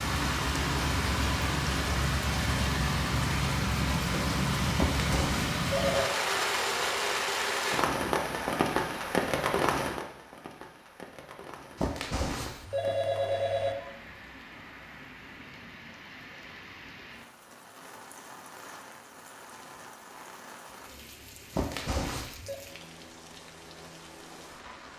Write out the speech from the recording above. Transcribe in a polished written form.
(no speech)